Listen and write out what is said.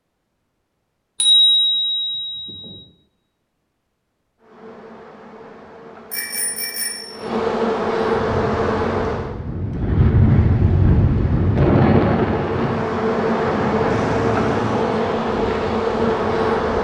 (no speech)